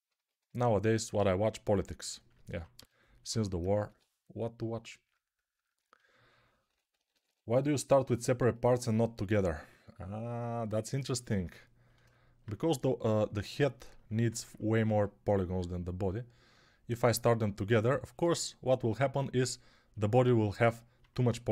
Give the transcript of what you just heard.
Nowadays, what I watch, politics. Yeah, since the war, what to watch? Why do you start with separate parts and not together? That's interesting. Because the head needs way more polygons than the body. If I start them together, of course, what will happen is the body will have too much polygons.